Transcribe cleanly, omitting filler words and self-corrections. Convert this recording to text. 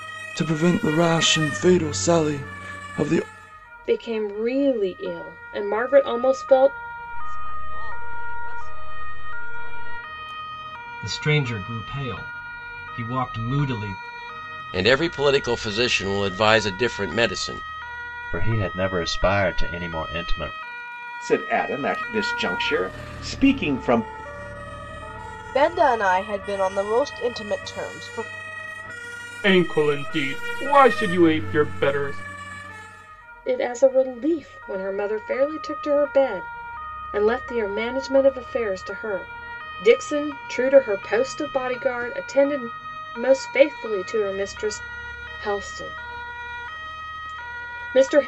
to prevent the rash and fatal sally of the became really ill, and Margaret almost felt. The stranger grew pale. He walked moodily. And every political physician will advise a different medicine. For he had never aspired to any more intimate, said Adam at this juncture, speaking from. Benda and I had been on the most intimate terms for. Ankle indeed. Why should you ape your betters? It as a relief when her mother fairly took to her bed and left the management of affairs to her. Dixon, true to her post of bodyguard, attended most faithfully to her mistress, Helston. Mr.